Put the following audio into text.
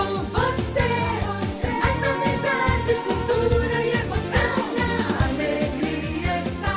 (no speech)